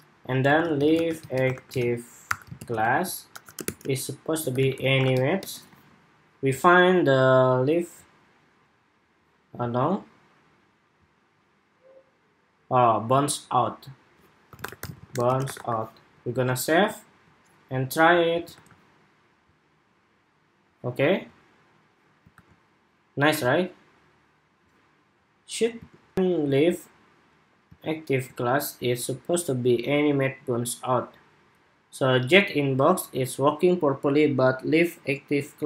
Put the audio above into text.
and then leave active class is supposed to be animate. We find the leave bounce out. We're gonna save and try it. Okay, nice, right? Should leave active class is supposed to be animate bounce out. So Jack inbox is working properly, but leave active class